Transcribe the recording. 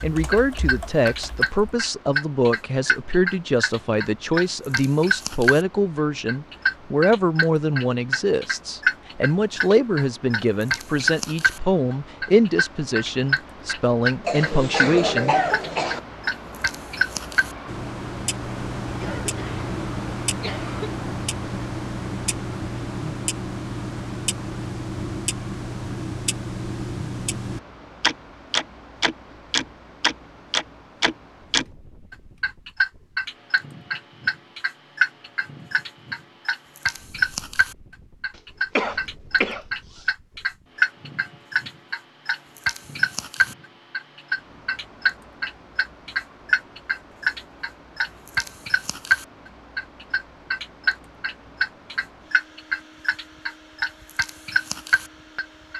In regard to the text, the purpose of the book has appeared to justify the choice of the most poetical version wherever more than one exists, and much labor has been given to present each poem in disposition, spelling, and punctuation,